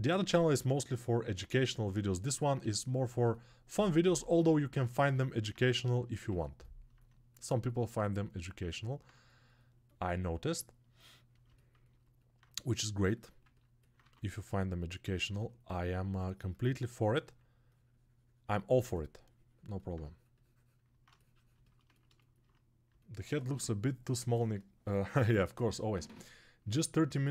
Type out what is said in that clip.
The other channel is mostly for educational videos. This one is more for fun videos, although you can find them educational if you want. Some people find them educational, I noticed, which is great. If you find them educational, I am completely for it. I'm all for it, no problem. The head looks a bit too small. Yeah, of course, always. Just 30